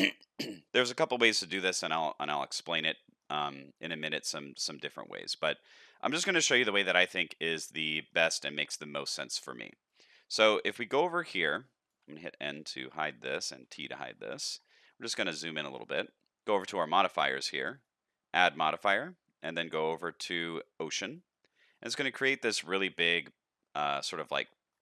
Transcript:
There's a couple ways to do this, and I'll explain it in a minute, some different ways. But I'm just going to show you the way that I think is the best and makes the most sense for me. So if we go over here, I'm going to hit N to hide this and T to hide this. We're just going to zoom in a little bit. Go over to our modifiers here, add modifier, and then go over to ocean. And it's going to create this really big sort of like